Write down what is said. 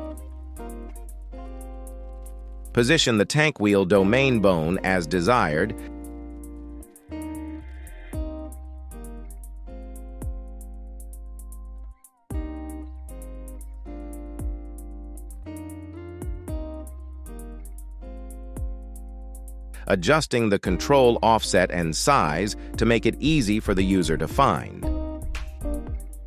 Position the tank wheel domain bone as desired. Adjusting the control offset and size to make it easy for the user to find.